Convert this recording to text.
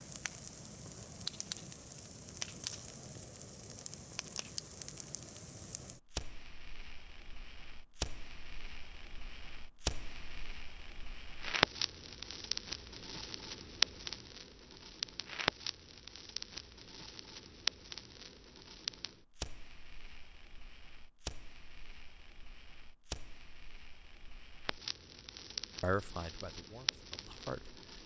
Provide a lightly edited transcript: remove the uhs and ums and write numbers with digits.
clarified by the warmth of the heart